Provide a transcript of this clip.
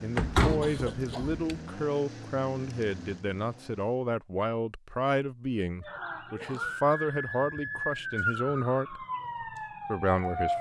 In the poise of his little curl-crowned head did there not sit all that wild pride of being which his father had hardly crushed in his own heart? For brown were his